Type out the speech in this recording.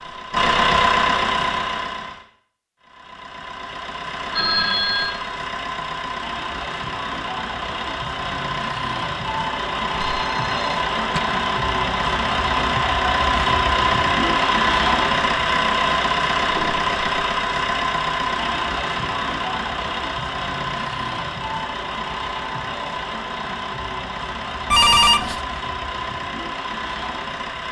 (no speech)